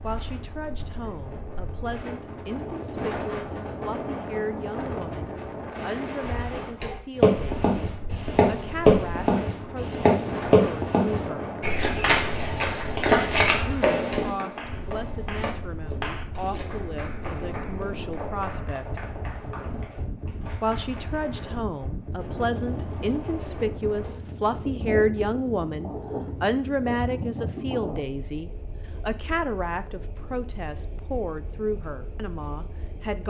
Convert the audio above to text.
While she trudged home, a pleasant, inconspicuous, fluffy-haired young woman, undramatic as a field daisy, a cataract of protest poured through her. Reuben crossed Blessed Matrimony off the list as a commercial prospect. While she trudged home, a pleasant, inconspicuous, fluffy-haired young woman, undramatic as a field daisy, a cataract of protest poured through her. Panama had